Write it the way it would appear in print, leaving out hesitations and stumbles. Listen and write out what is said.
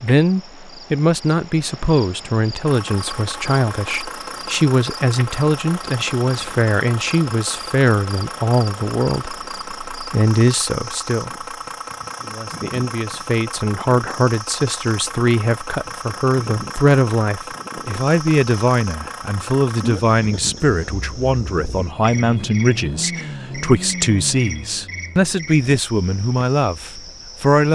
Then it must not be supposed her intelligence was childish. She was as intelligent as she was fair, and she was fairer than all the world, and is so still, unless the envious fates and hard-hearted sisters 3 have cut for her the thread of life. If I be a diviner, and full of the divining spirit which wandereth on high mountain ridges, twixt 2 seas, blessed be this woman whom I love, for I love